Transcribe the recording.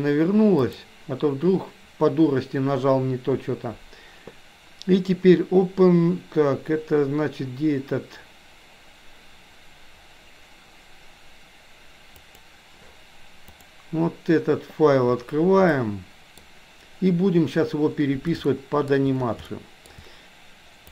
навернулась, а то вдруг по дурости нажал не то что-то. И теперь open, так, это значит, где этот... Вот этот файл открываем. И будем сейчас его переписывать под анимацию.